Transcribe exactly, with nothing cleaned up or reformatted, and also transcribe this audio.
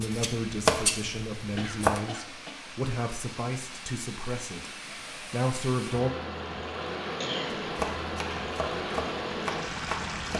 another disposition of men's minds would have sufficed to suppress it, now served all